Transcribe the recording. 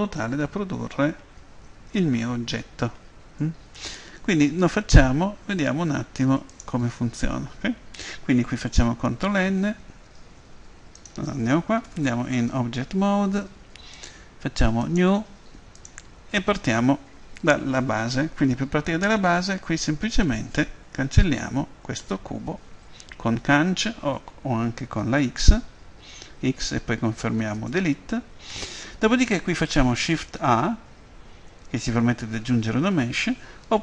tale da produrre il mio oggetto. Quindi lo facciamo, vediamo un attimo come funziona. Okay? Quindi qui facciamo CTRL-N, andiamo qua, andiamo in Object Mode, facciamo New e partiamo dalla base. Quindi per partire dalla base qui semplicemente cancelliamo questo cubo con Canc o anche con la X e poi confermiamo Delete. Dopodiché qui facciamo Shift A che ci permette di aggiungere una mesh,